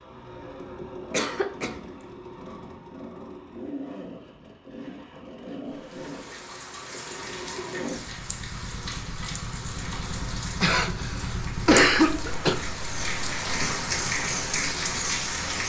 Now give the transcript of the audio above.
(no speech)